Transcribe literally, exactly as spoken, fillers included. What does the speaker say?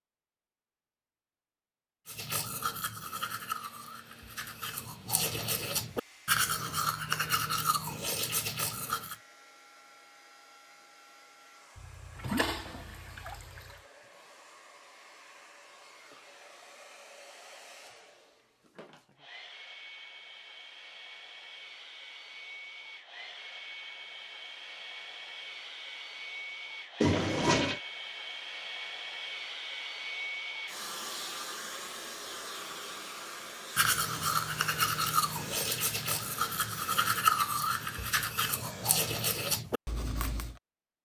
(no speech)